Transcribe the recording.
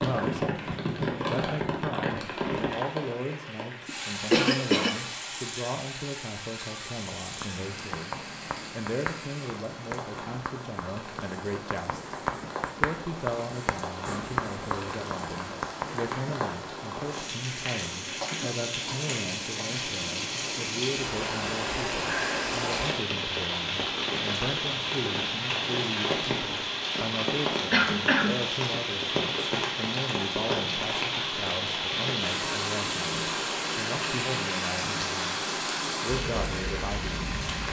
Well, Red proclaimed all the lords, knights, and gentlemen around should draw unto a castle called Camelot in those days, and there the king would let make a council general and a great joust. So it befell on the time when King Arthur was at London, there came a knight and told King Powling how that the King of Lance of North Wales had wooed a great number of people, and had hunted into the land, and burnt and slew 23 league people. On the third stone there are 2 marvellous knights, and namely all in castles of prowess that any knight ever entered in, who must behold me and I unto him. Would God they would abide with me.